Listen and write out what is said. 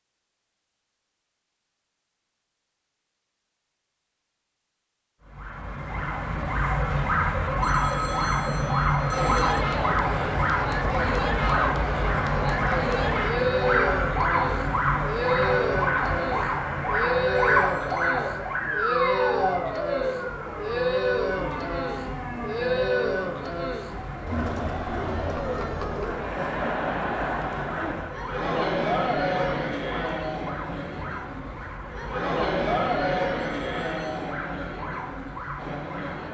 (no speech)